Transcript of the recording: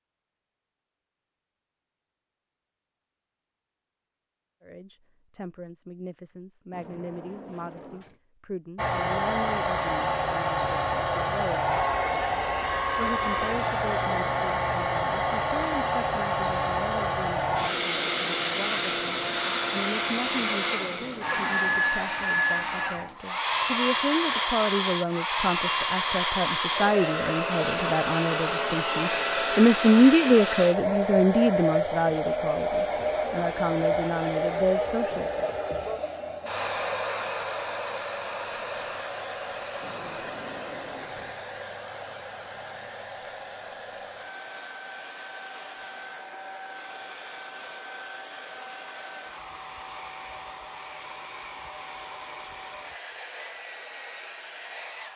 courage, temperance, magnificence, magnanimity, modesty, prudence, and manly openness, for he compares the great master and fully instruction of him as well as one and in which nothing considered which can either depress or exalt the character. To be assumed that the qualities alone which prompt us to act our part in society are entitled to that honourable distinction, it must immediately occur that these are indeed the most valuable qualities, and are commonly denominated those social.